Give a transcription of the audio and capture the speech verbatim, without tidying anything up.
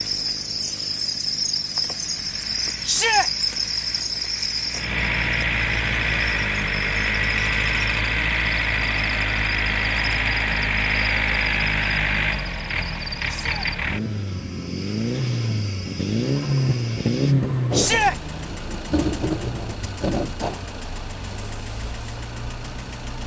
Shit! Shit!